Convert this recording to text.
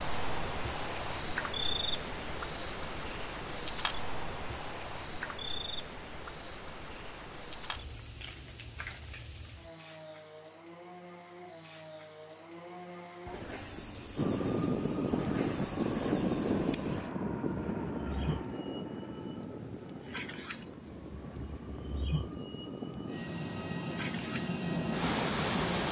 (no speech)